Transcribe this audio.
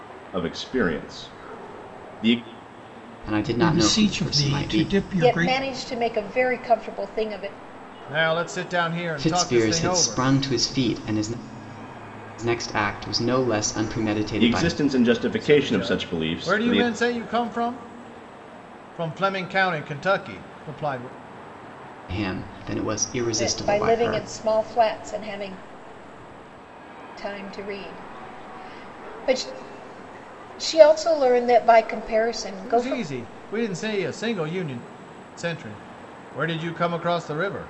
of experience. And I did not know who this might be. Yet managed to make a very comfortable thing of it. Now let's sit down here and talk this thing over. Fitzspires had sprung to his feet, and his next act was no less unpremeditated. The existence and justification of such beliefs. Where do you men say you come from? From Fleming County, Kentucky, replied him. Then it was irresistible by living in small flats and having time to read. But she also learned that by comparison, it was easy. We didn't see a single Union sentry. Where did you come across the river?